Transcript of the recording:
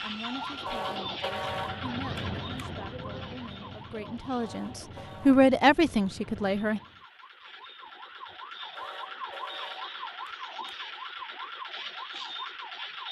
and one of his pilgrimages he met on horseback a woman of great intelligence, who read everything she could lay her